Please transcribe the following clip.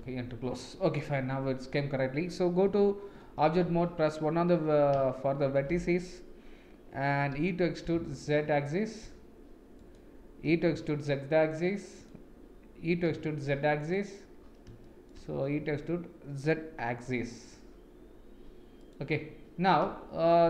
enter close. Okay, fine, now it came correctly. So go to object mode, press 1 on the for the vertices and E to extrude Z axis, E to extrude Z axis, E to extrude Z axis. So E to extrude Z axis. Okay, now